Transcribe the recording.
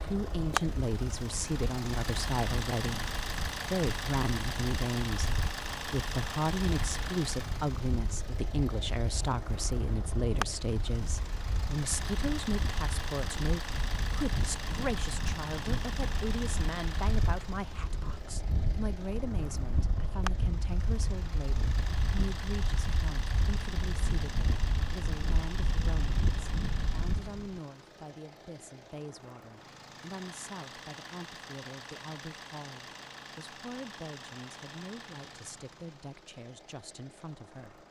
Two ancient ladies were seated on the other side already, very grand-looking dames, with the haughty and exclusive ugliness of the English aristocracy in its later stages. The mosquitoes made passports, no goodness gracious, child, don't let that odious man bang about my hatbox. To my great amazement, I found the cantankerous old lady in the egregious account comfortably seated there. It is a land of romance, bounded on the north by the abyss of Bayswater, and on the south by the amphitheatre of the Albert Hall. Those horrid Belgians had no right to stick their deck chairs just in front of her.